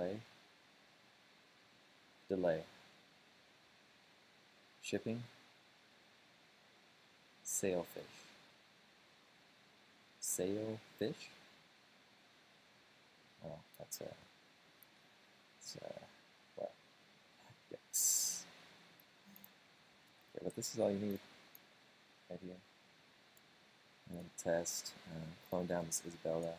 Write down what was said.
delay, shipping, sailfish, sailfish. Oh, that's what? Yikes. Okay, but this is all you need right here. And test, clone down this Isabella.